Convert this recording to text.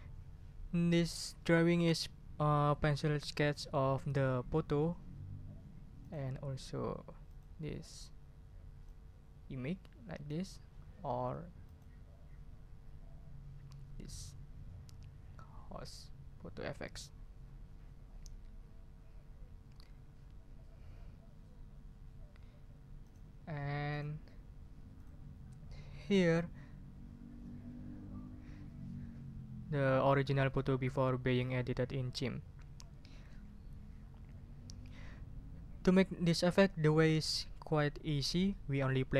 This drawing is a pencil sketch of the photo and also this image like this or this host photo effects. And here the original photo before being edited in GIMP. To make this effect, the way is quite easy. We only play